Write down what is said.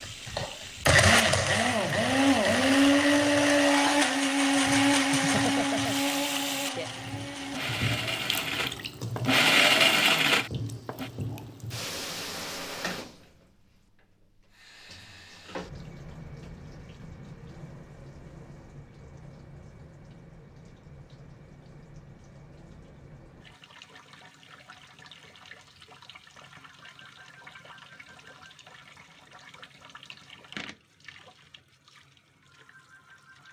(no speech)